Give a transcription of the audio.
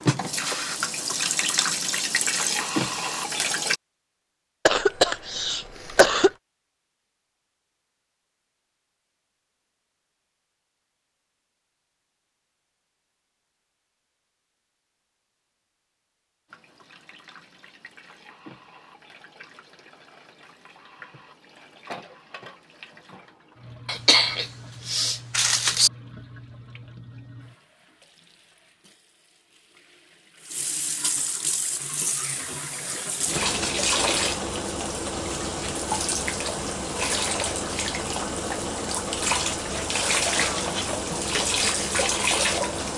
(no speech)